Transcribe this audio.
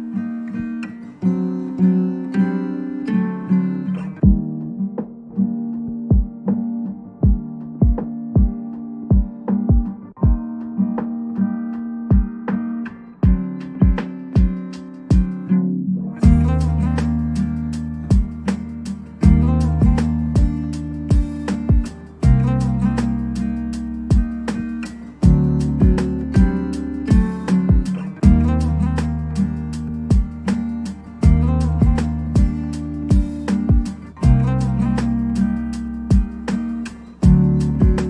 (no speech)